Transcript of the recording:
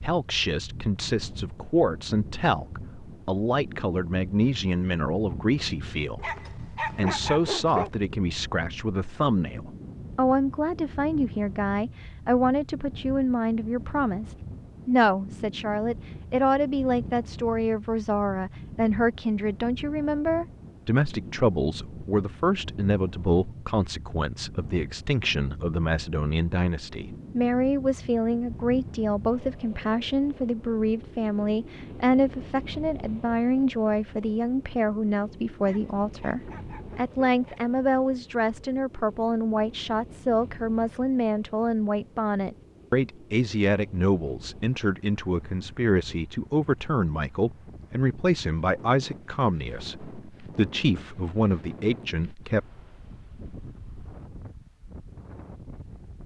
Talc schist consists of quartz and talc, a light-colored magnesian mineral of greasy feel, and so soft that it can be scratched with a thumbnail. Oh, I'm glad to find you here, Guy. I wanted to put you in mind of your promise. No, said Charlotte. It ought to be like that story of Rosara and her kindred, don't you remember? Domestic troubles were the first inevitable consequence of the extinction of the Macedonian dynasty. Mary was feeling a great deal both of compassion for the bereaved family and of affectionate, admiring joy for the young pair who knelt before the altar. At length Amabel was dressed in her purple and white shot silk, her muslin mantle and white bonnet. Great Asiatic nobles entered into a conspiracy to overturn Michael and replace him by Isaac Comnenus, the chief of one of the ancient